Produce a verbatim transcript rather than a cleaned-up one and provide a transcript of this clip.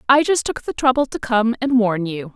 I just took the trouble to come and warn you.